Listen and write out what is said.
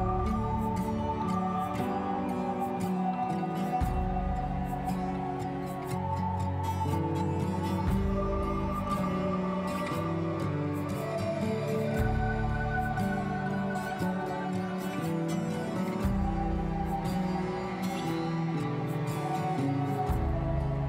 (no speech)